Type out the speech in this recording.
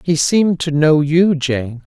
He seemed to know you, Jane.